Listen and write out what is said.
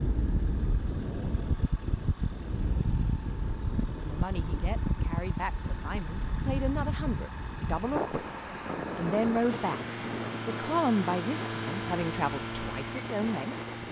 The money he gets carried back to Simon, played another 100, double or quits, and then rode back. The Khan, by this time, having travelled twice its own length,